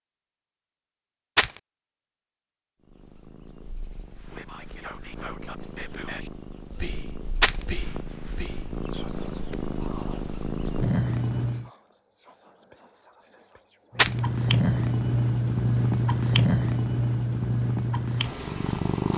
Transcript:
(no speech)